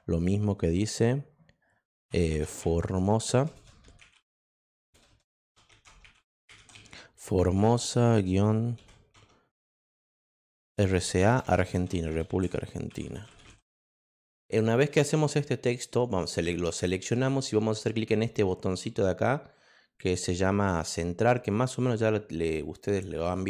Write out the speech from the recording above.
Lo mismo que dice Formosa. Formosa-RCA Argentina, República Argentina. Una vez que hacemos este texto, lo seleccionamos y vamos a hacer clic en este botoncito de acá que se llama centrar, que más o menos ya ustedes lo han visto.